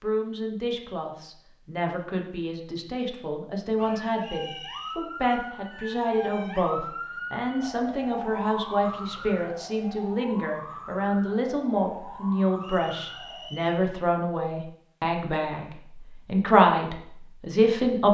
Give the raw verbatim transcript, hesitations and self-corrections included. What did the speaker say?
brooms and dishcloths never could be as distasteful as they once had been, for Beth had presided over both, and something of her housewifely spirit seemed to linger around the little mop and the old brush, never thrown away, bag, bag, and cried as if in